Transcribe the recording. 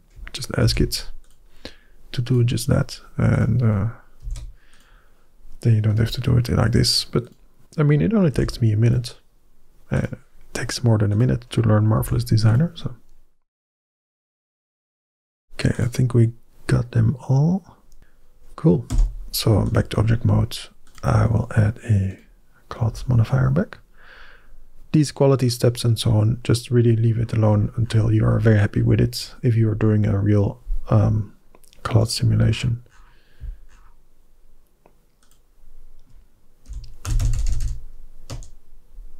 just ask it to do just that, and then you don't have to do it like this. But I mean, it only takes me a minute. It takes more than a minute to learn Marvelous Designer. So okay, I think we got them all. Cool. So back to object mode, I will add a cloth modifier back. These quality steps and so on, just really leave it alone until you are very happy with it. If you're doing a real cloth simulation.